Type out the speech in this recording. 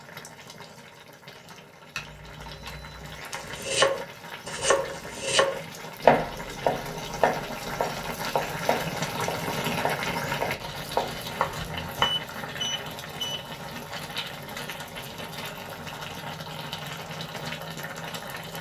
(no speech)